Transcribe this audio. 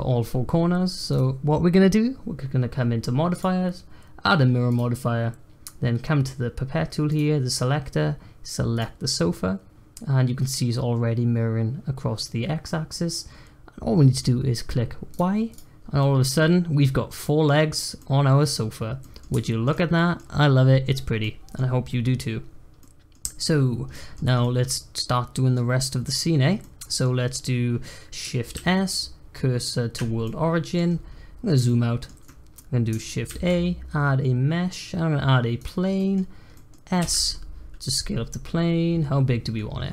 all 4 corners. So what we're going to do, we're going to come into modifiers, add a mirror modifier, then come to the pipette tool here, the selector, select the sofa, and you can see it's already mirroring across the x-axis. And all we need to do is click Y, and all of a sudden we've got 4 legs on our sofa. Would you look at that? I love it, it's pretty, and I hope you do too. So now let's start doing the rest of the scene, eh? So let's do Shift S, cursor to world origin. I'm going to zoom out. I'm going to do Shift A, add a mesh. I'm going to add a plane. S to scale up the plane. How big do we want it?